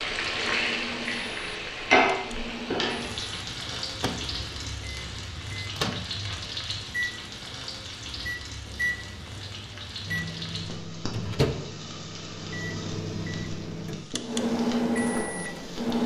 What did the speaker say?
(no speech)